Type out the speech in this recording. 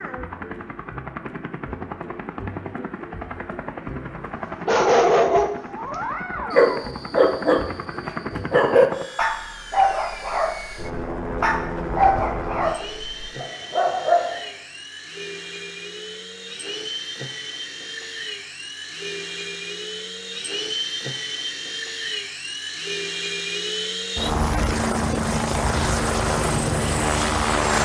(no speech)